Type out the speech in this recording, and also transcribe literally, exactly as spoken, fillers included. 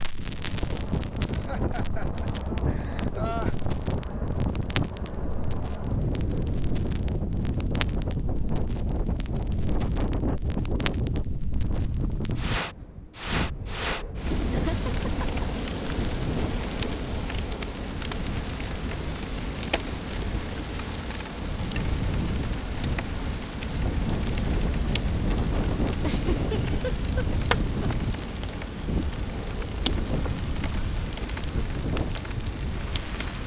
uh.